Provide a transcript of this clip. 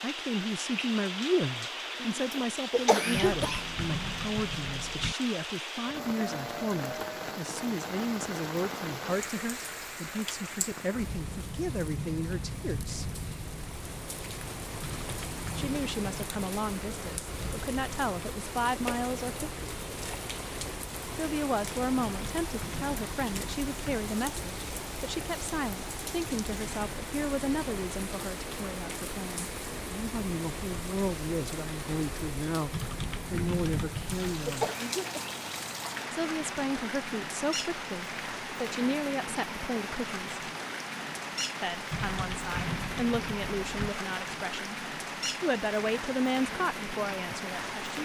I came here seeking my ruin, and said to myself that it mattered and my cowardliness, but she, after 5 years in torment, as soon as anyone says a word from the heart to her, it makes her forget everything, forgive everything in her tears. She knew she must have come a long distance, but could not tell if it was 5 miles or 50. Sylvia was, for a moment, tempted to tell her friend that she would carry the message, but she kept silent, thinking to herself that here was another reason for her to carry out her plan. Nobody in the whole world knows what I'm going through now, and no one ever can know. Sylvia sprang to her feet so quickly that she nearly upset the plate of cookies. Head on one side, and looking at Lucian with an odd expression. You had better wait till the man's caught before I answer that question.